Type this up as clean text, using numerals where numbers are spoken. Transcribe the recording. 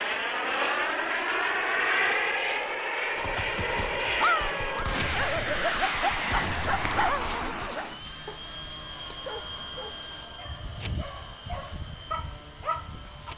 (no speech)